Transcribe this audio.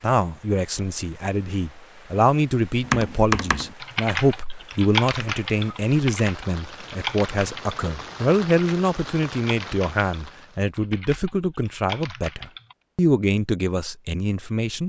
"Now, your Excellency," added he, "allow me to repeat my apologies, and I hope you will not entertain any resentment at what has occurred." "Well, here is an opportunity made to your hand, and it would be difficult to contrive a better. Are you going to give us any information?"